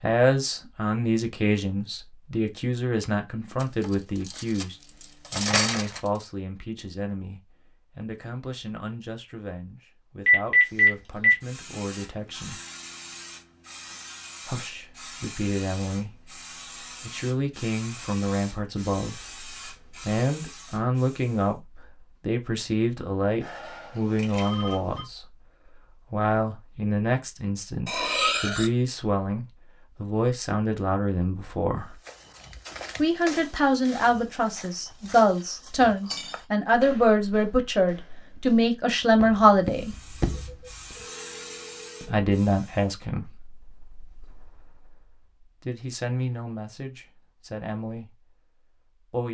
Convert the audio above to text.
As on these occasions, the accuser is not confronted with the accused, and then may falsely impeach his enemy, and accomplish an unjust revenge, without fear of punishment or detection. Hush, repeated Emily. It surely came from the ramparts above, and, on looking up, they perceived a light moving along the walls, while, in the next instant, the breeze swelling, the voice sounded louder than before. 300,000 albatrosses, gulls, terns, and other birds were butchered to make a Schlemmer holiday. I did not ask him. Did he send me no message? Said Emily.